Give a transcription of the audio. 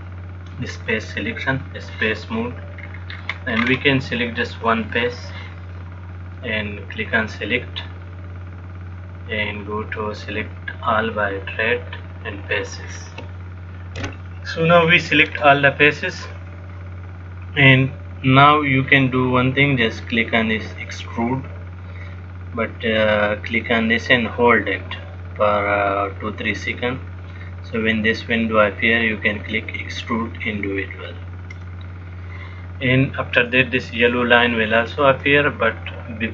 space selection, space mode, and we can select just one face and click on select and go to select all by thread and faces. So now we select all the faces, and now you can do one thing, just click on this extrude, but click on this and hold it for 2-3 seconds. So when this window appear, you can click extrude individual, and after that this yellow line will also appear, but